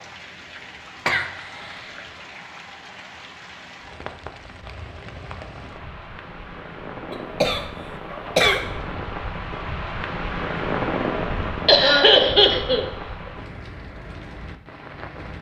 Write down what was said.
(no speech)